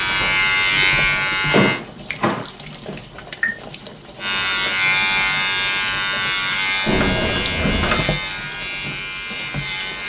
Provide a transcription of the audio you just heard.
(no speech)